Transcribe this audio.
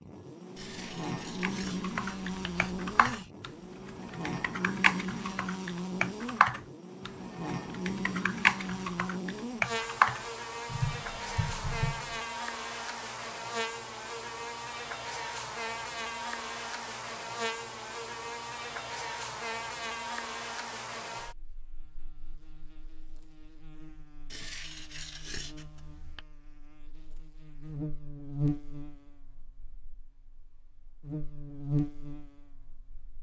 (no speech)